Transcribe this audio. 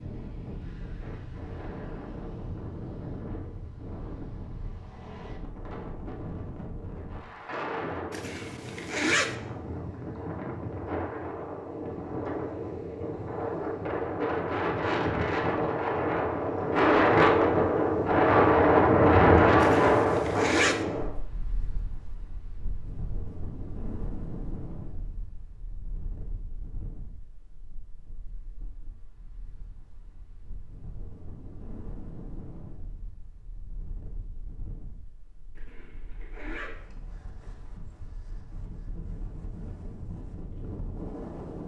(no speech)